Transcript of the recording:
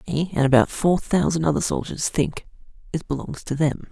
He and about 4,000 other soldiers think it belongs to them.